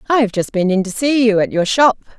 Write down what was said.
I've just been in to see you at your shop.